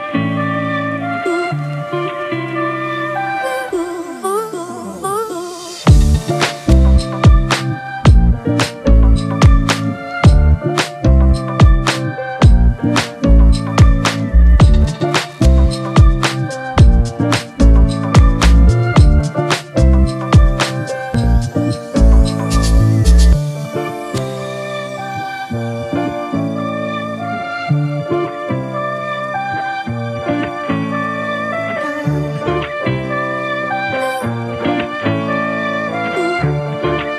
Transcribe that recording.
(no speech)